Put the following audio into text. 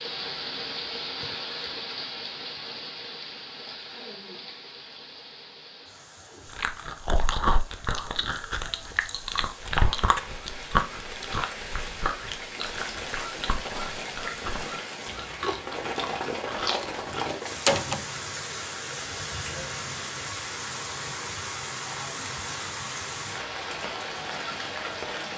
(no speech)